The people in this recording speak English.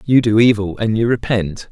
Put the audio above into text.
You do evil and you repent.